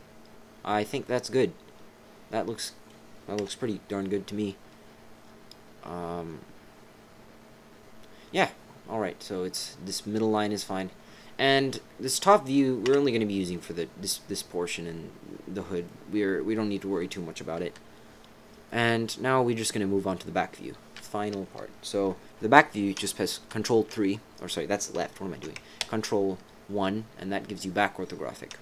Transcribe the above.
I think that's good. That looks pretty darn good to me. Yeah, alright, so this middle line is fine. And this top view, we're only going to be using for this portion and the hood. We don't need to worry too much about it. And now we're just going to move on to the back view. Final part. So the back view, you just press Control 3, or sorry, that's left. What am I doing? Control 1, and that gives you back orthographic.